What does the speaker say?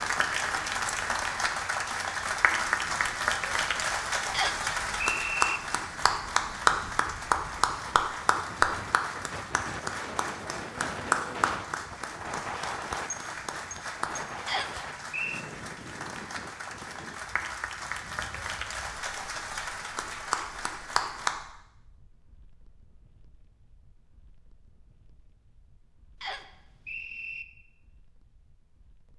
(no speech)